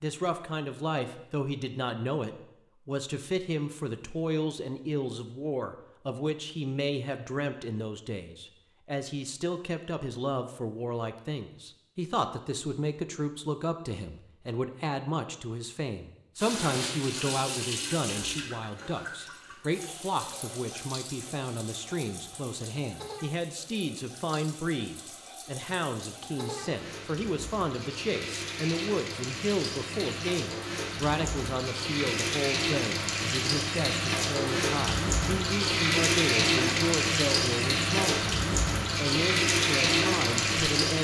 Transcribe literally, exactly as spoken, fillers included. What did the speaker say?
This rough kind of life, though he did not know it, was to fit him for the toils and ills of war, of which he may have dreamt in those days, as he still kept up his love for warlike things. He thought that this would make the troops look up to him, and would add much to his fame. Sometimes he would go out with his gun and shoot wild ducks, great flocks of which might be found on the streams close at hand. He had steeds of fine breed, and hounds of keen scent, for he was fond of the chase, and the woods and hills were full of game. Braddock was on the field the whole day, and did his best to turn the tide. He reached the Barbados when George fell ill with smallpox, and this for a time put an end